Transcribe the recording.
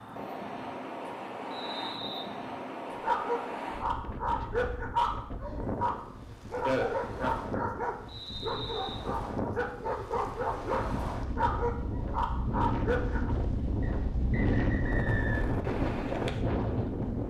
(no speech)